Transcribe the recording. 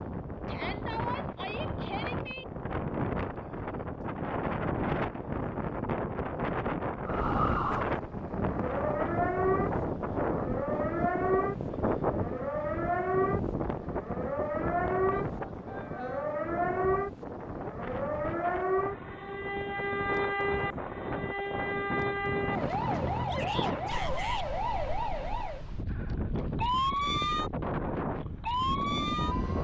$10? Are you kidding me?